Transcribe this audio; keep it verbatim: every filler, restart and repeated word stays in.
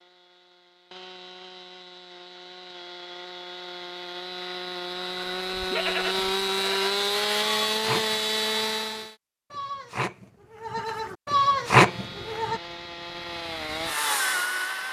(no speech)